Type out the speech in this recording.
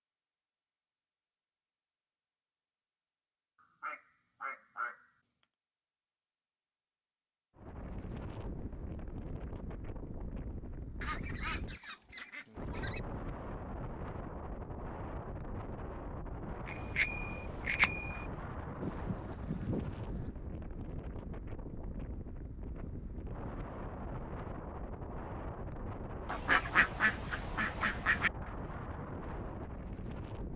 (no speech)